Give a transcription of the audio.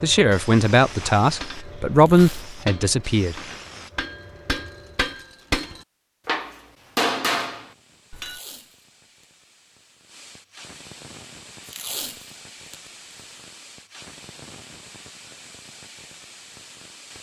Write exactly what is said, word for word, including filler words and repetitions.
The sheriff went about the task, but Robin had disappeared.